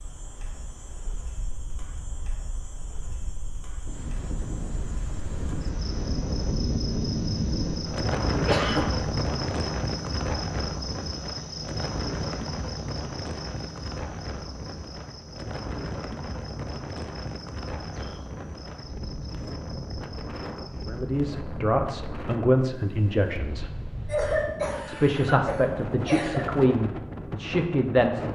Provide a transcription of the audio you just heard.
Remedies, draughts, unguents and injections. Suspicious aspect of the gypsy queen had shifted thence